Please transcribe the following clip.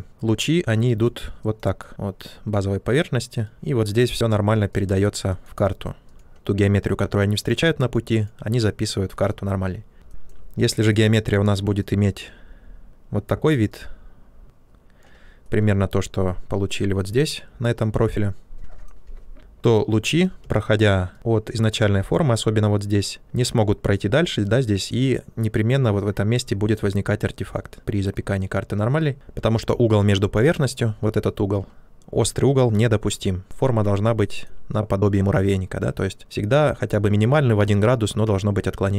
лучи, они идут вот так от базовой поверхности, и вот здесь все нормально передается в карту. Ту геометрию, которую они встречают на пути, они записывают в карту нормальной. Если же геометрия у нас будет иметь вот такой вид, примерно то, что получили вот здесь, на этом профиле, то лучи, проходя от изначальной формы, особенно вот здесь, не смогут пройти дальше, да, здесь, и непременно вот в этом месте будет возникать артефакт при запекании карты нормальной, потому что угол между поверхностью, вот этот угол, острый угол недопустим. Форма должна быть наподобие муравейника, да, то есть всегда хотя бы минимальный в 1 градус, но должно быть отклонение.